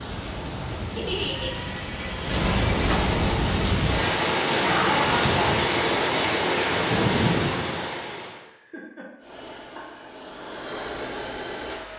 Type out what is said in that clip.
(no speech)